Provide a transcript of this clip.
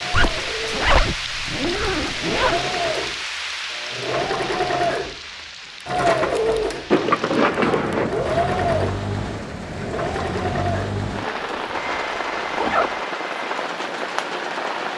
(no speech)